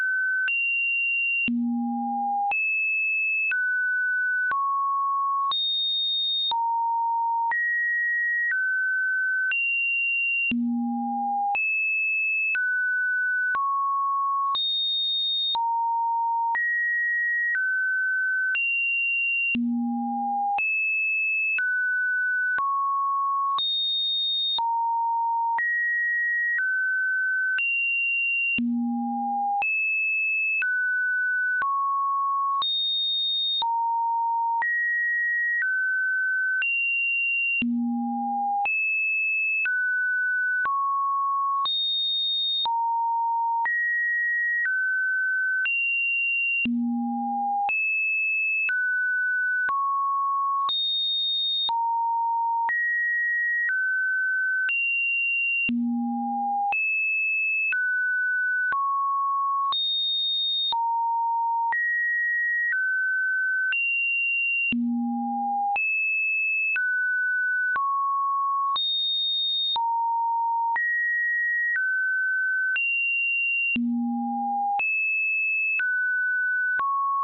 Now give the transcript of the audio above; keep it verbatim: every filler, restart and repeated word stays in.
(no speech)